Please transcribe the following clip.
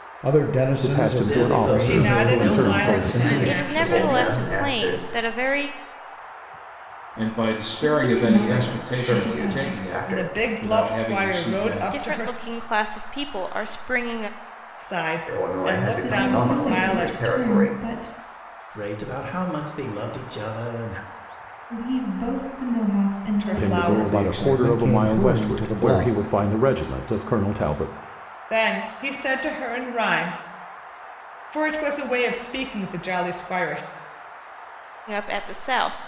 Other denizens of the office. She nodded in silence. It is nevertheless plain that a very... And by despairing of any expectation of taking it, the big bluff squire rode up to her. Different-looking class of people are springing aside and looked down with a smile at her. Raved about how much they loved each other. Leave both the millhouse and her flowers. About a quarter of a mile westward, where he would find the regiment of Colonel Talbot. Then he said to her in rhyme, for it was a way of speaking the jolly squire, up at the south,